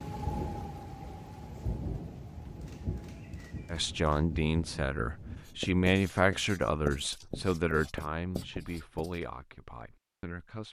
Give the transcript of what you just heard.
As John Dean said her, she manufactured others so that her time should be fully occupied. And her customers